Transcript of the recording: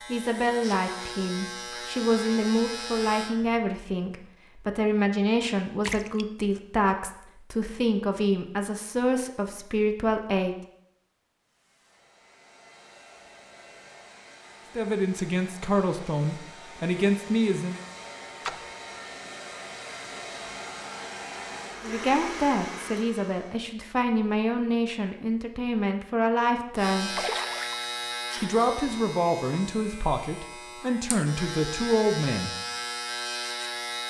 Isabelle liked him. She was in the mood for liking everything, but her imagination was a good deal taxed to think of him as a source of spiritual aid. The evidence against Cardlestone and against me isn't. Regard that, said Isabelle, I should find in my own nation entertainment for a lifetime. He dropped his revolver into his pocket and turned to the two old men.